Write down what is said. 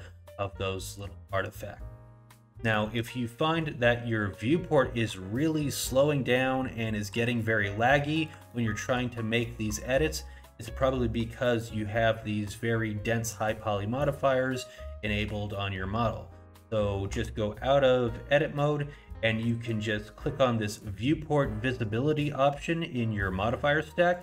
of those little artifacts. Now, if you find that your viewport is really slowing down and is getting very laggy when you're trying to make these edits, it's probably because you have these very dense high poly modifiers enabled on your model. So just go out of edit mode and you can just click on this viewport visibility option in your modifier stack.